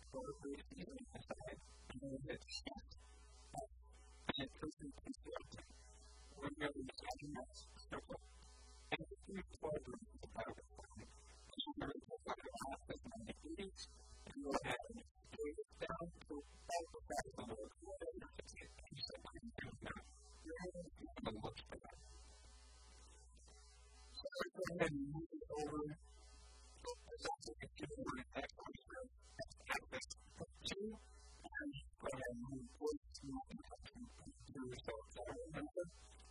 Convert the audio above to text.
for the healing side, and then the chest and a person constructing. When you're reciting that circle, and the 3-12 rooms of the Bible form, and you're going to talk about last of my duties, and go ahead and scale it down to all the facts of the Lord. You're going to look for that. So let's go ahead and move it over. That's a computer word Exodus. That's Exodus 2. And go ahead and move towards the so remember,